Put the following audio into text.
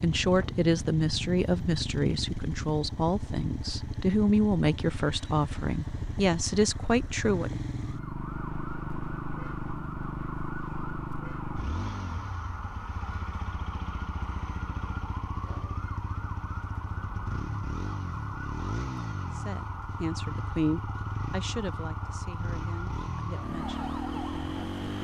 In short, it is the mystery of mysteries who controls all things, to whom you will make your first offering. Yes, it is quite true. Said, answered the queen. I should have liked to see her again. I didn't mention it.